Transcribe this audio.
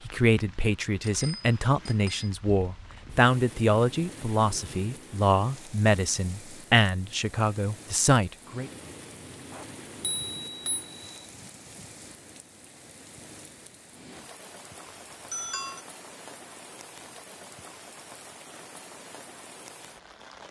He created patriotism and taught the nation's war, founded theology, philosophy, law, medicine, and Chicago, the site great.